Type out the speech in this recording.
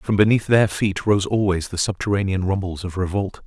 From beneath their feet rose always the subterranean rumbles of revolt.